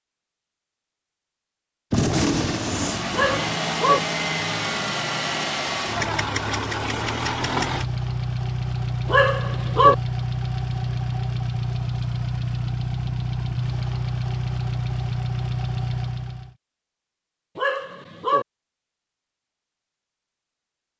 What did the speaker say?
(no speech)